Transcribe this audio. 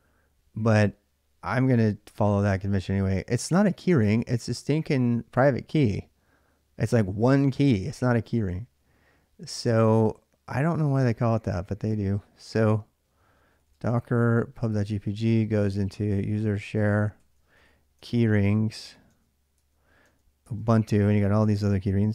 but I'm going to follow that convention anyway. It's not a key ring. It's a stinking private key. It's like one key. It's not a key ring. So I don't know why they call it that, but they do. So Docker pub.gpg goes into user share key rings, Ubuntu, and you got all these other key rings.